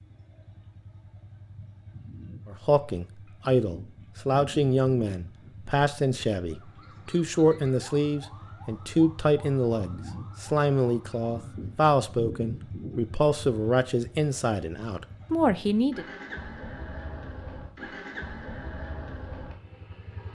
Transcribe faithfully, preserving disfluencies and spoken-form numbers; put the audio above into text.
Or hawking, idle, slouching young men, past and shabby, too short in the sleeves and too tight in the legs, slimily clothed, foul-spoken, repulsive wretches inside and out. More he needed.